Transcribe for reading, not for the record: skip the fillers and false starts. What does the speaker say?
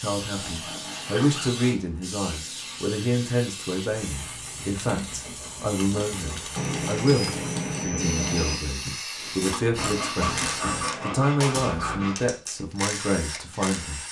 child happy. I wish to read in his eyes whether he intends to obey me. In fact, I will know him. I will, continued the old lady, with a fearful expression, that I may rise from the depths of my grave to find him.